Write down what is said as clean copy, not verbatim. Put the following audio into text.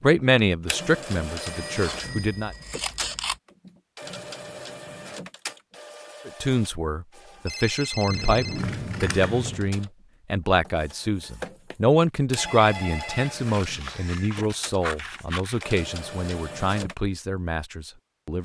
great many of the strict members of the church who did not. The tunes were The Fisher's Hornpipe, The Devil's Dream, and Black-Eyed Susan. No one can describe the intense emotion in the Negro's soul on those occasions when they were trying to please their masters.